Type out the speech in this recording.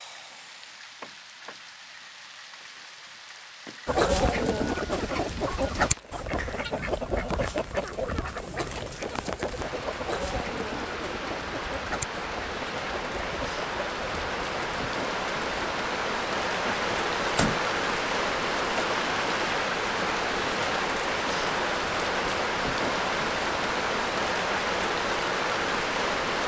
(no speech)